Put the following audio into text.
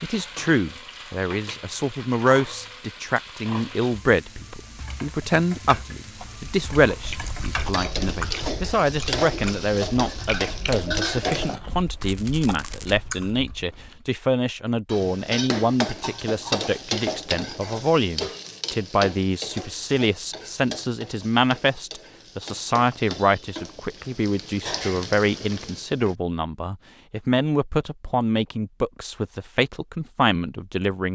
It is true, there is a sort of morose, detracting, ill-bred people who pretend utterly to disrelish these polite innovations. Besides, it is reckoned that there is not at this present a sufficient quantity of new matter left in nature to furnish and adorn any one particular subject to the extent of a volume. By these supercilious censors, it is manifest the society of writers would quickly be reduced to a very inconsiderable number, if men were put upon making books with the fatal confinement of delivering